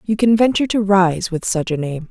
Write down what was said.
You can venture to rise with such a name.